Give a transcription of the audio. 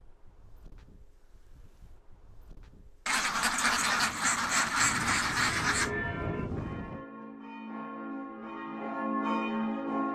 (no speech)